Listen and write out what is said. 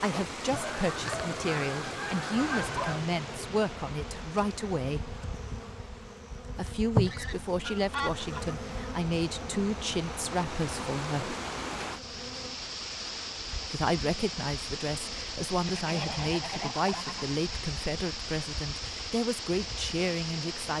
I have just purchased material, and you must commence work on it right away. A few weeks before she left Washington, I made 2 chintz wrappers for her. But I recognized the dress as one that I had made for the wife of the late Confederate president. There was great cheering and excitement.